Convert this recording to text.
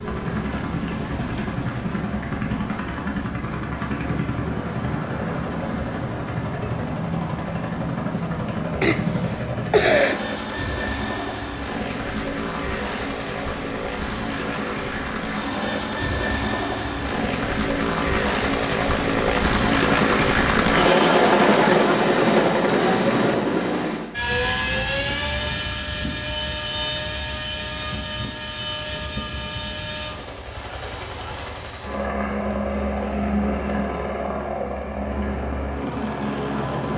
(no speech)